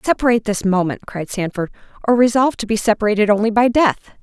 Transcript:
"Separate this moment," cried Sanford, "or resolve to be separated only by death."